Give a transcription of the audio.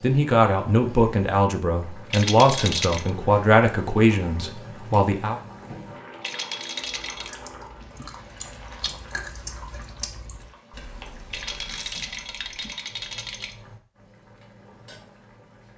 Then he got out notebook and algebra and lost himself in quadratic equations while the owl...